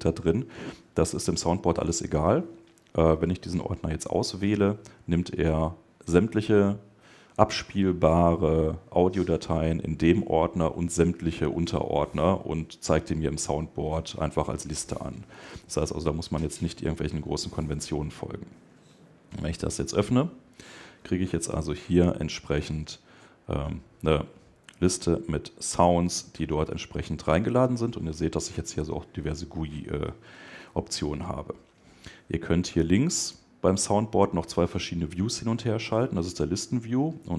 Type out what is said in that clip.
da drin. Das ist dem Soundboard alles egal. Wenn ich diesen Ordner jetzt auswähle, nimmt er sämtliche abspielbare Audiodateien in dem Ordner und sämtliche Unterordner und zeigt die mir im Soundboard einfach als Liste an. Das heißt also, da muss man jetzt nicht irgendwelchen großen Konventionen folgen. Wenn ich das jetzt öffne, kriege ich jetzt also hier entsprechend eine Liste mit Sounds, die dort entsprechend reingeladen sind. Und ihr seht, dass ich jetzt hier so auch diverse GUI-Optionen habe. Ihr könnt hier links beim Soundboard noch 2 verschiedene Views hin und her schalten. Das ist der Listen-View und